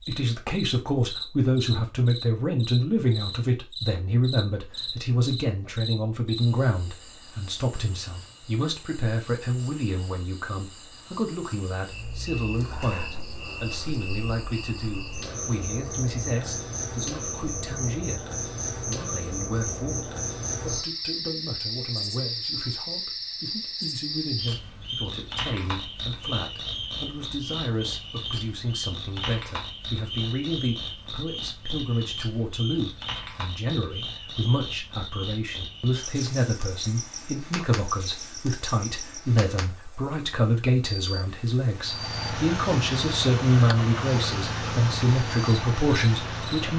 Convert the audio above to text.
It is the case, of course, with those who have to make their rent and living out of it. Then he remembered that he was again treading on forbidden ground, and stopped himself. You must prepare for William when you come. A good-looking lad, civil and quiet, and seemingly likely to do. We hear that Mrs. S. does not quit Tangier. Why and wherefore? But it don't matter what a man wears if his heart isn't easy within him. He thought it plain and flat, and was desirous of producing something better. We have been reading the Poet's Pilgrimage to Waterloo, and generally with much approbation. Was his nether person in knickerbockers, with tight, leathern, bright-coloured gaiters round his legs, being conscious of certain manly graces and symmetrical proportions which